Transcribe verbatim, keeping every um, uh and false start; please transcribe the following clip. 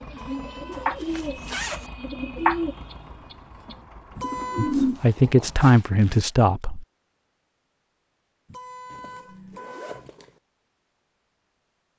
I think it's time for him to stop.